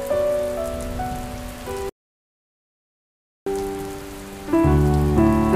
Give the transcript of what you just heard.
(no speech)